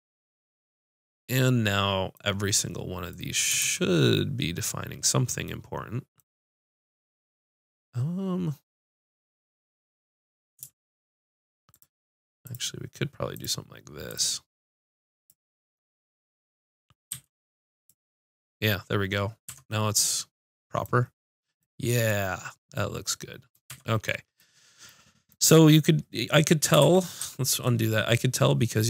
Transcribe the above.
And now every single one of these should be defining something important. Actually, we could probably do something like this. Yeah, there we go. Now it's proper. Yeah, that looks good. Okay. So I could tell, let's undo that. I could tell because